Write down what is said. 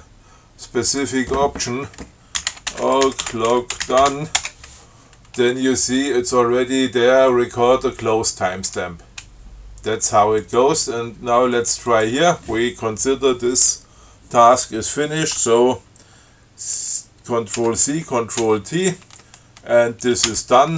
specific option, all clock done, then you see it's already there, record a close timestamp. That's how it goes. And now let's try here. We consider this task is finished, so Control C, Control T, and this is done.